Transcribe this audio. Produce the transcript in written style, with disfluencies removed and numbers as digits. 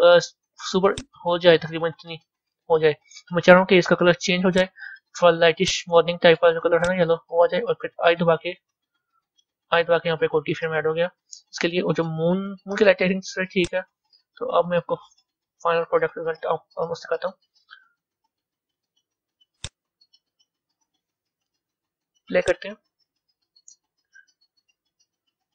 Super हो जाए, तकरीबन इतनी हो जाए। तो मैं चाह रहा हूँ कि इसका कलर चेंज हो जाए, थोड़ा लाइटिश वार्निंग टाइप का जो कलर है ना येलो वो आ जाए। और फिर आई दबा के यहाँ पे कोटी फिल्म ऐड हो गया। इसके लिए वो जो मून की लाइटिंग से ठीक है। तो अब मैं आपको फाइनल प्रोडक्ट रिजल्ट ऑलमोस्ट दिखाता हूँ। प्ले करते हैं।